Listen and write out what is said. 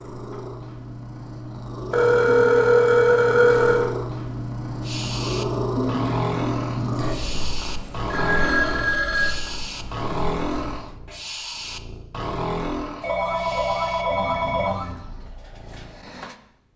(no speech)